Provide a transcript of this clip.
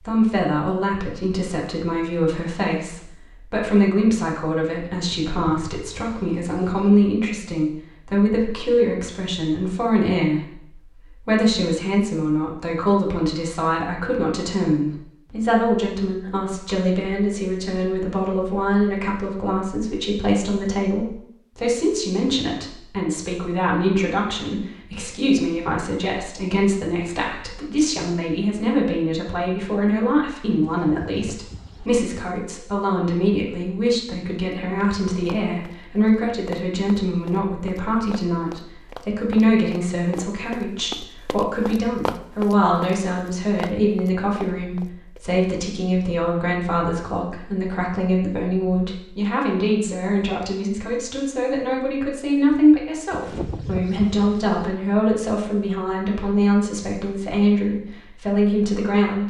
Thumb Feather or Lappet intercepted my view of her face, but from the glimpse I caught of it as she passed, it struck me as uncommonly interesting, though with a peculiar expression and foreign air. Whether she was handsome or not, though called upon to decide, I could not determine. "Is that all, gentlemen?" asked Jellyband as he returned with a bottle of wine and a couple of glasses which he placed on the table. "Though since you mention it, and speak without an introduction, excuse me if I suggest, against the next act, that this young lady has never been at a play before in her life, in London at least." Mrs. Coates, alarmed immediately, wished they could get her out into the air, and regretted that her gentlemen were not with their party tonight. There could be no getting servants or carriage. What could be done? For a while no sound was heard, even in the coffee-room, save the ticking of the old grandfather's clock and the crackling of the burning wood. "You have indeed, sir," interrupted Mrs. Coates, "stood so that nobody could see nothing but yourself." Room had jumped up and hurled itself from behind upon the unsuspecting Sir Andrew, felling him to the ground.